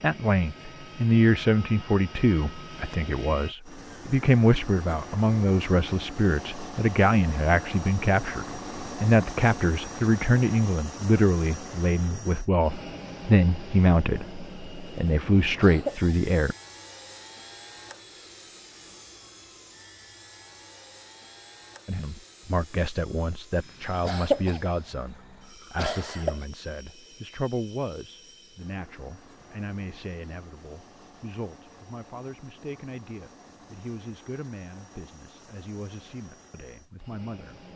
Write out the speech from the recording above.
At length, in the year 1742, I think it was, it became whispered about among those restless spirits that a galleon had actually been captured, and that the captors had returned to England literally laden with wealth. Then he mounted, and they flew straight through the air. Mark guessed at once that the child must be his godson, asked to see him, and said his trouble was the natural, and I may say inevitable, result of my father's mistaken idea that he was as good a man of business as he was a seaman. Today, with my mother,